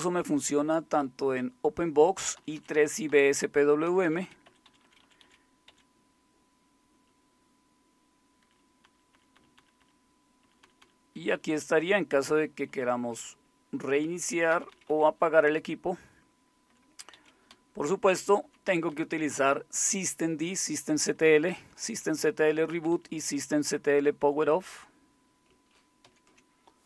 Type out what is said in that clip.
Eso me funciona tanto en OpenBox, i3 y BSPWM. Y aquí estaría en caso de que queramos reiniciar o apagar el equipo. Por supuesto, tengo que utilizar systemd, systemctl, systemctl reboot y systemctl power off.